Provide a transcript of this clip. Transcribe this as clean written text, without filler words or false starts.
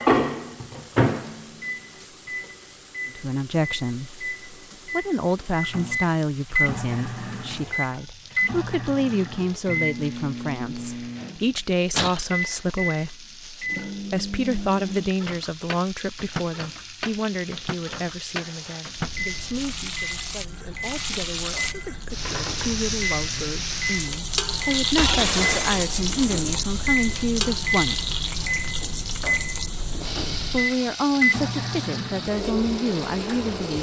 To an objection. "What an old-fashioned style you prose in!" she cried. "Who could believe you came so lately from France?" Each day saw some slip away. As Peter thought of the dangers of the long trip before them, he wondered if he would ever see them again. They smoothed each other's feathers, and altogether were a perfect picture of two little lovebirds singing. "I would not let Mr. Ireton hinder me from coming to you this once, for we are all in such a ticket that there's only you I really believe